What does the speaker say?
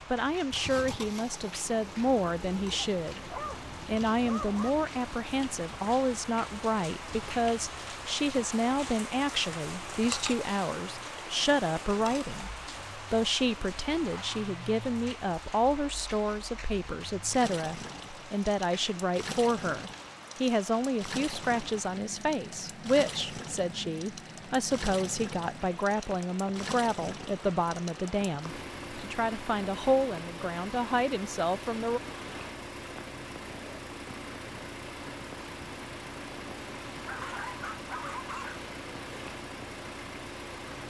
but I am sure he must have said more than he should. And I am the more apprehensive all is not right because she has now been actually, these 2 hours, shut up a writing, though she pretended she had given me up all her stores of papers, etc., and that I should write for her. He has only a few scratches on his face, which, said she, I suppose he got by grappling among the gravel at the bottom of the dam, to try to find a hole in the ground to hide himself from the...